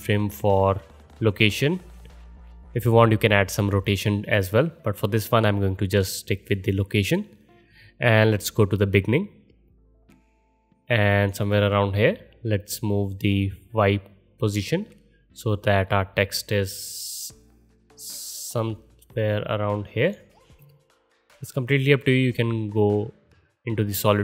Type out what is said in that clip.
frame for location. If you want, you can add some rotation as well, but for this one I'm going to just stick with the location. And let's go to the beginning, and somewhere around here let's move the Y position so that our text is somewhere around here. It's completely up to you. You can go into the solid